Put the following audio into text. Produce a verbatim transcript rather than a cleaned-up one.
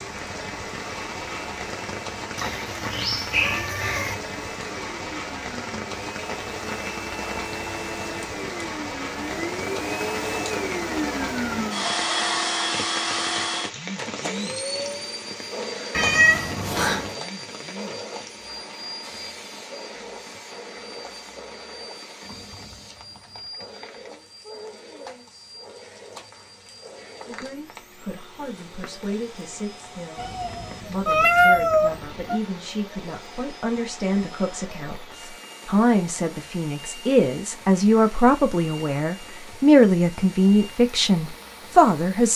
Could hardly persuade it to sit still. Mother was very clever, but even she could not quite understand the cook's account. Time, said the Phoenix, is, as you are probably aware, merely a convenient fiction. Father has